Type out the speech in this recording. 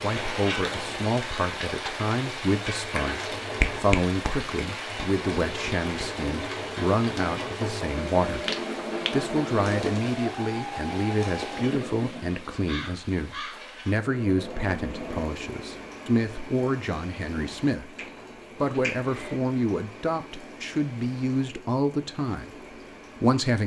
Wipe over a small part at a time with the sponge, following quickly with the wet chamois skin wrung out of the same water. This will dry it immediately and leave it as beautiful and clean as new. Never use patent polishes, Smith or John Henry Smith, but whatever form you adopt should be used all the time. Once having